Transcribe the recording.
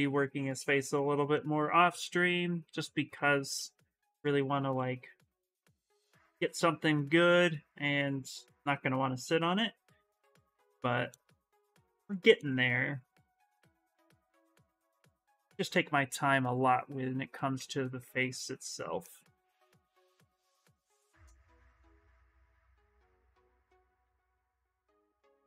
working his face a little bit more off stream, just because I really want to like get something good and not going to want to sit on it, but we're getting there. Just take my time a lot when it comes to the face itself.